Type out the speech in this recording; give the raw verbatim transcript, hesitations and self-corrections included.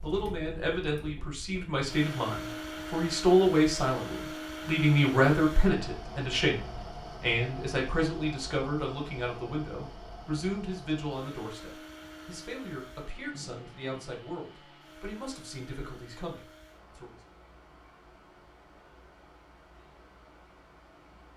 The little man evidently perceived my state of mind, for he stole away silently, leaving me rather penitent and ashamed, and, as I presently discovered on looking out of the window, resumed his vigil on the doorstep. His failure appeared sudden to the outside world, but he must have seen difficulties coming.